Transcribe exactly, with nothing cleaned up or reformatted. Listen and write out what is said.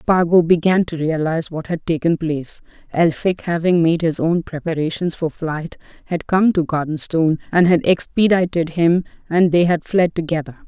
Pago began to realize what had taken place. Elphick, having made his own preparations for flight, had come to Gardenstone and had expedited him, and they had fled together.